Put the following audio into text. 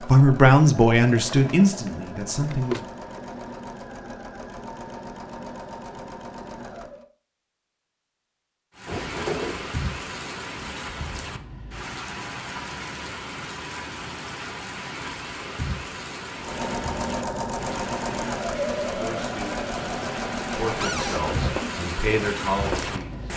Farmer Brown's boy understood instantly that something was... work themselves and pay their college fees.